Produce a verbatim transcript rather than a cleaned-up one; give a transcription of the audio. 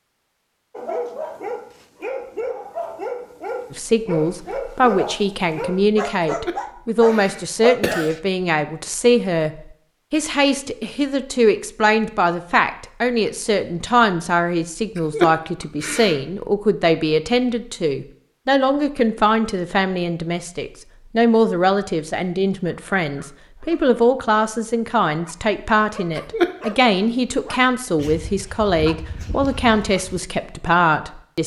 Signals by which he can communicate, with almost a certainty of being able to see her. His haste, hitherto explained by the fact only at certain times are his signals likely to be seen, or could they be attended to, no longer confined to the family and domestics, no more the relatives and intimate friends. People of all classes and kinds take part in it. Again he took counsel with his colleague, while the Countess was kept apart.